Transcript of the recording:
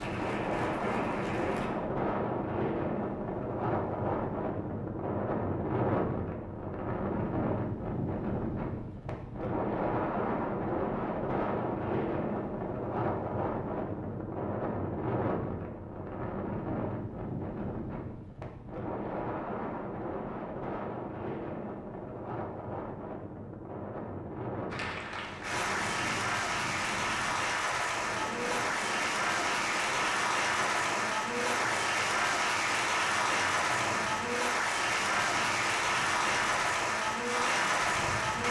(no speech)